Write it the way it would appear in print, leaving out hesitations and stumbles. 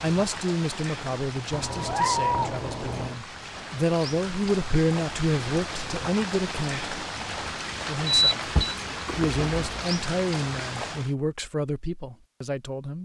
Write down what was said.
I must do Mr. Micawber the justice to say, Traddles began, that although he would appear not to have worked to any good account for himself, he is a most untiring man when he works for other people, as I told him.